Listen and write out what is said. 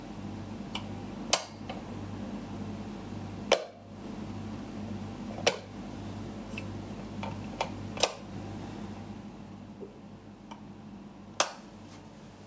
(no speech)